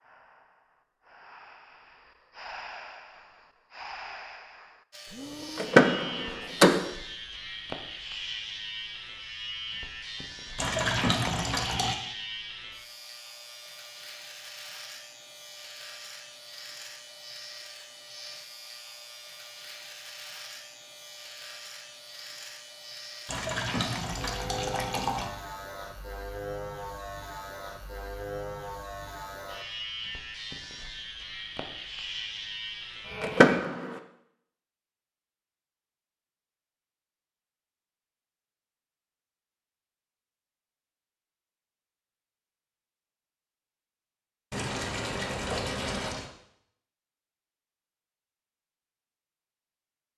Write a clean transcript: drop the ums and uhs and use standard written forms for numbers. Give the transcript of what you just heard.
(no speech)